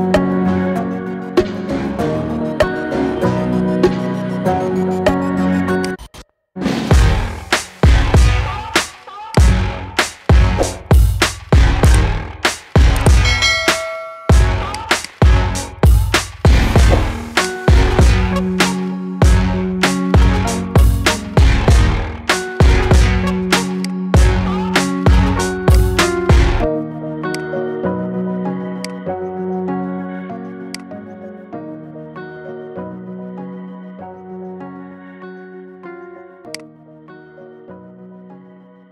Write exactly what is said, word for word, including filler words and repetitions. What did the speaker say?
(no speech)